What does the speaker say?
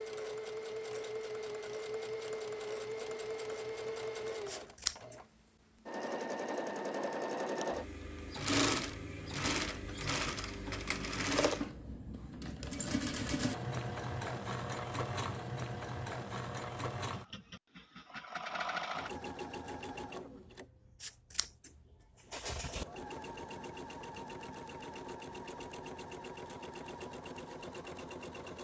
(no speech)